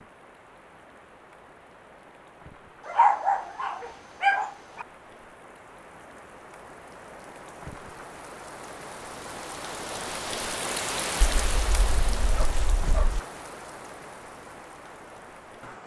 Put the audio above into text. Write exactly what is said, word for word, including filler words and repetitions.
(no speech)